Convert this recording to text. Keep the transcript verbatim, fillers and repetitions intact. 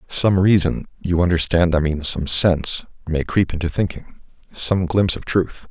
Some reason, you understand I mean some sense, may creep into thinking, some glimpse of truth.